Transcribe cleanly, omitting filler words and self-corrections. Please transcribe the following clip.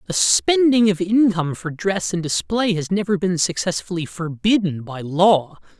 The spending of income for dress and display has never been successfully forbidden by law,